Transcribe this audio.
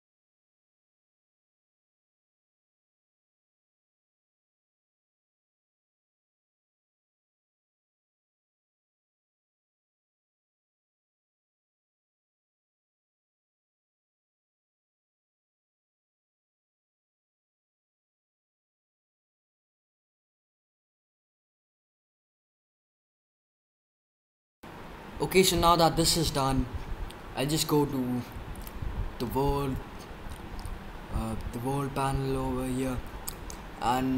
Okay, so now that this is done, I'll just go to the world panel over here, and